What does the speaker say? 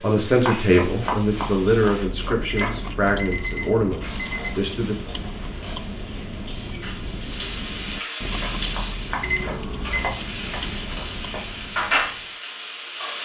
On the center table, amidst a litter of inscriptions, fragments, and ornaments, there stood the